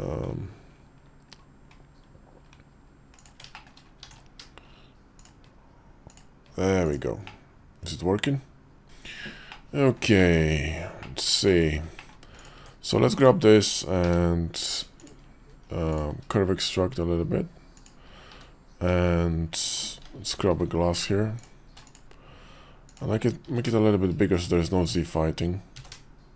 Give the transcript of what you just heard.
There we go. Is it working? Okay, let's see. So let's grab this and curve extruct a little bit. And let's grab a glass here. I like it, make it a little bit bigger so there's no Z fighting.